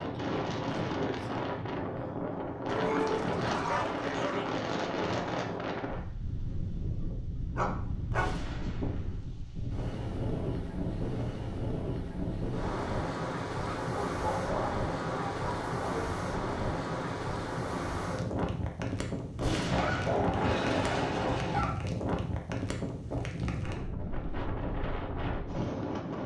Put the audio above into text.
(no speech)